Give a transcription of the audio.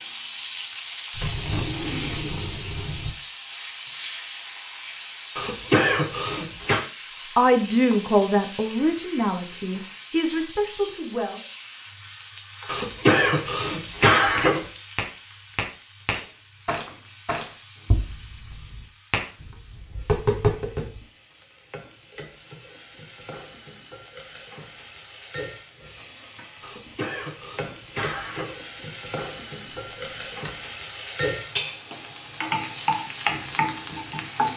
I do call that originality. He is respectful to wealth.